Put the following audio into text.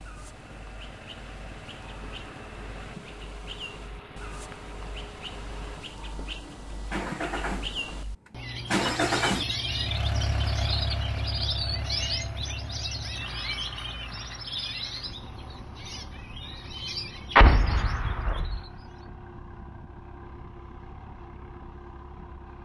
(no speech)